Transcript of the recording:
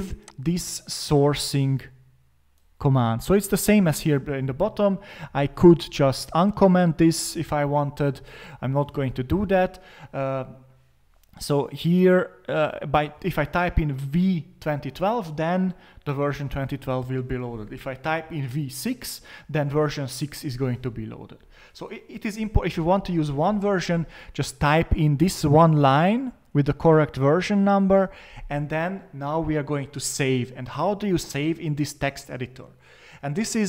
this sourcing command. So it's the same as here in the bottom. I could just uncomment this if I wanted. I'm not going to do that. So here, if I type in v2012, then the version 2012 will be loaded. If I type in v6, then version 6 is going to be loaded. So it is important. If you want to use one version, just type in this one line with the correct version number, and then now we are going to save. And how do you save in this text editor? And this is